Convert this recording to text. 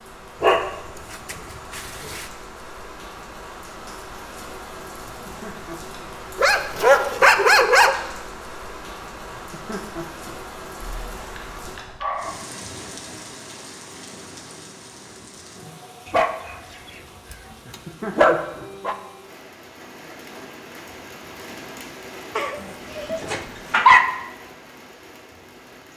(no speech)